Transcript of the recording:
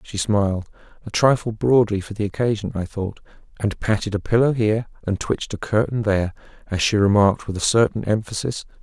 She smiled, a trifle broadly for the occasion, I thought, and patted a pillow here and twitched a curtain there, as she remarked with a certain emphasis,